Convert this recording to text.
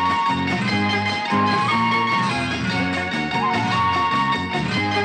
(no speech)